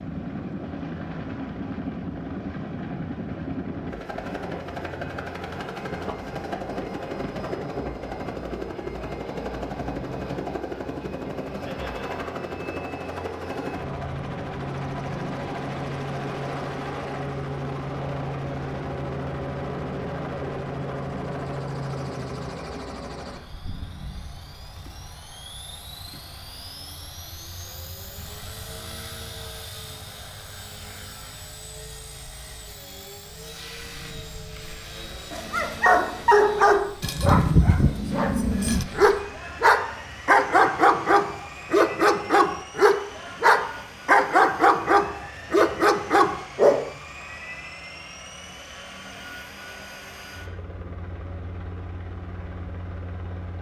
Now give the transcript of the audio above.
(no speech)